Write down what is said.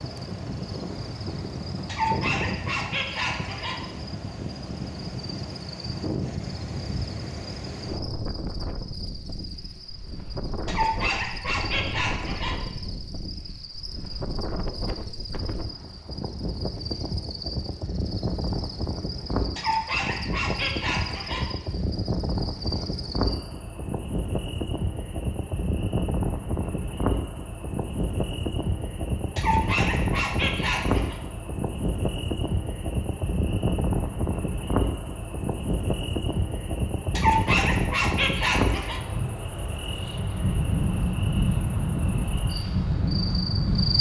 (no speech)